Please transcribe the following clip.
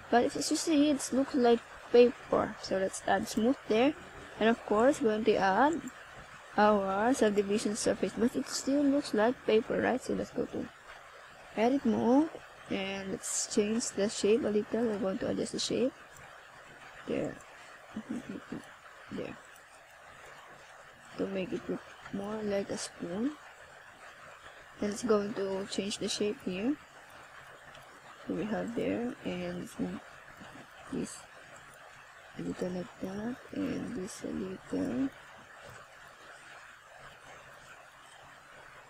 But as you see, it looks like paper. So let's add smooth there. And of course, going to add our subdivision surface. But it still looks like paper, right? So let's go to edit mode. And let's change the shape a little. We're going to adjust the shape. There. There. To make it look more like a spoon. Then it's going to change the shape here. So we have there, and this a little like that, and this a little